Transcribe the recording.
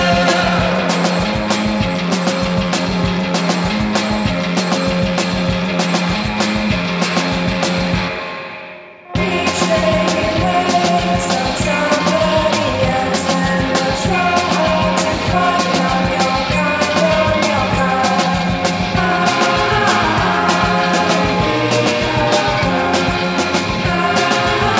(no speech)